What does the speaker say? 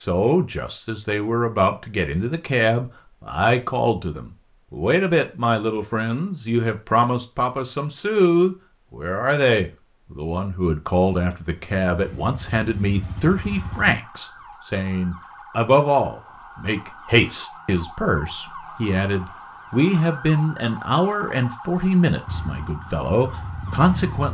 So, just as they were about to get into the cab, I called to them, "Wait a bit, my little friends. You have promised Papa some sous. Where are they?" The one who had called after the cab at once handed me 30 francs, saying, "Above all, make haste." His purse, he added, "We have been an hour and 40 minutes, my good fellow. Consequently,